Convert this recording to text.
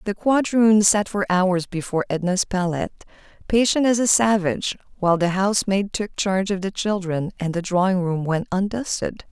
The quadroon sat for hours before Edna's pallet, patient as a savage, while the housemaid took charge of the children and the drawing room went undusted.